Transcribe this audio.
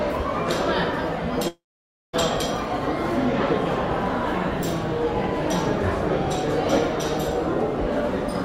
(no speech)